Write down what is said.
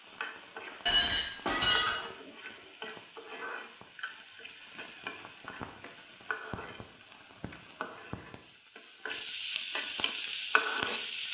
(no speech)